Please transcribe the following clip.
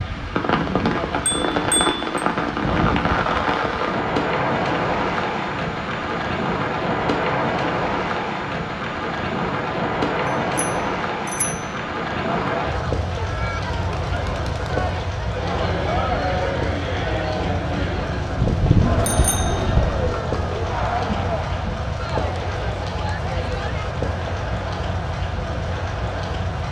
(no speech)